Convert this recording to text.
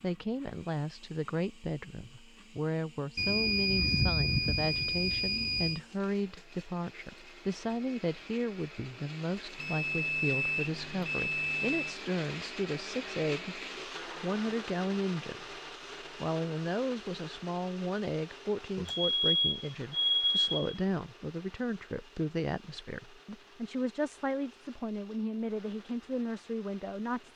They came at last to the great bedroom, where were so many signs of agitation and hurried departure, deciding that here would be the most likely field for discovery. In its stern stood a 6-egg, 100-gallon engine, while in the nose was a small 1-egg, 14-quart braking engine to slow it down for the return trip through the atmosphere. And she was just slightly disappointed when he admitted that he came to the nursery window not to